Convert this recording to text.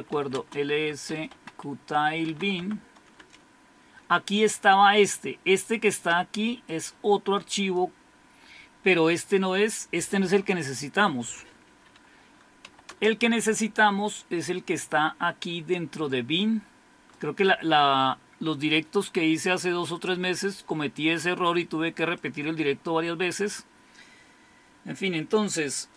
Recuerdo ls qtile-bin. Aquí estaba este que está aquí es otro archivo, pero este no es el que necesitamos. El que necesitamos es el que está aquí dentro de bin. Creo que los directos que hice hace 2 o 3 meses cometí ese error y tuve que repetir el directo varias veces. En fin, entonces